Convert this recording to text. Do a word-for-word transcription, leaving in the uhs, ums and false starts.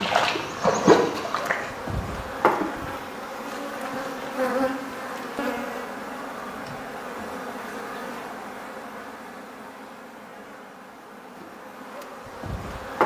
(no speech)